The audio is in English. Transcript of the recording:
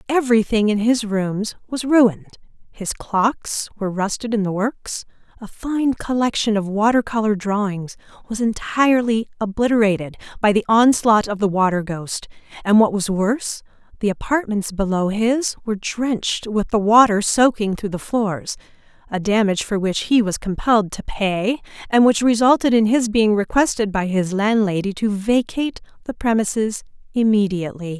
Everything in his rooms was ruined. His clocks were rusted in the works. A fine collection of watercolor drawings was entirely obliterated by the onslaught of the water ghost. And what was worse, the apartments below his were drenched with the water soaking through the floors, a damage for which he was compelled to pay, and which resulted in his being requested by his landlady to vacate the premises immediately.